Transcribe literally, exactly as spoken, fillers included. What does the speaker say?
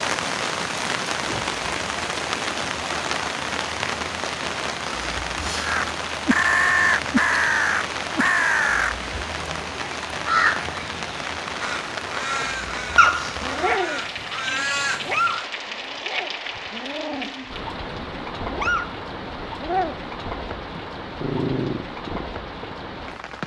(no speech)